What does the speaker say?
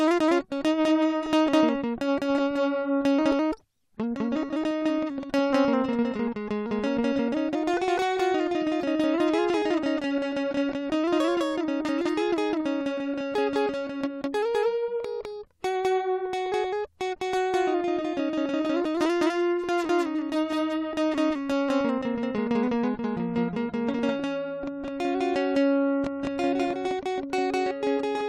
(no speech)